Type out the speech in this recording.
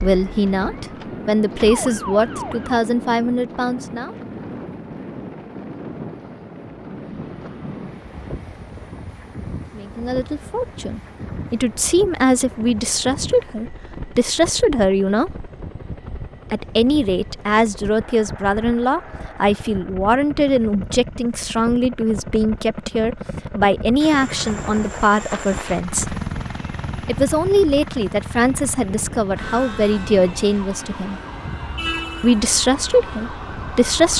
Will he not, when the place is worth £2,500 now? Making a little fortune. It would seem as if we distrusted her, you know. At any rate, as Dorothea's brother-in-law, I feel warranted in objecting strongly to his being kept here by any action on the part of her friends. It was only lately that Francis had discovered how very dear Jane was to him. We distrusted her.